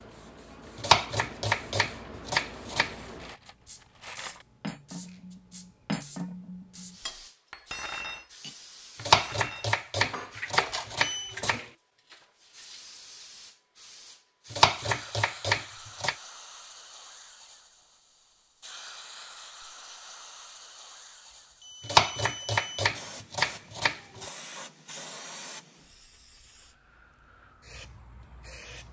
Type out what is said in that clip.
(no speech)